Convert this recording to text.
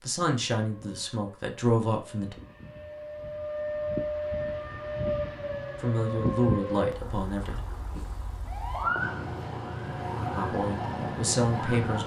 The sun shining through the smoke that drove up from the familiar lurid light upon everything. Hot Boy was selling papers